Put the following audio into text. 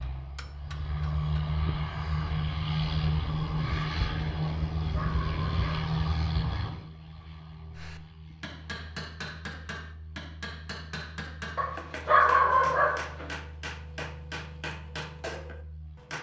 (no speech)